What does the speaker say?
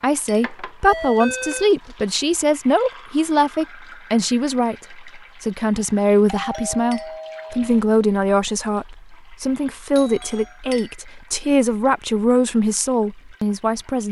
I say, Papa wants to sleep, but she says, no, he's laughing. And she was right, said Countess Mary with a happy smile. Something glowed in Alyosha's heart. Something filled it till it ached. Tears of rapture rose from his soul in his wife's presence.